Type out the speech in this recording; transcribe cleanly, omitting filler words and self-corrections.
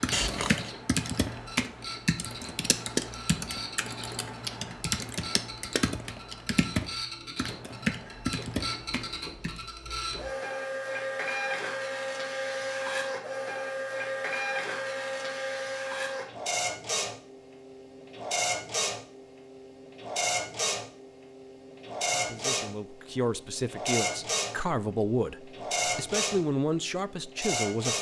Will cure specific ills, carvable wood, especially when one's sharpest chisel was a